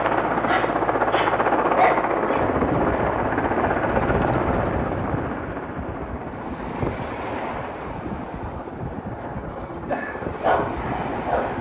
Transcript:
(no speech)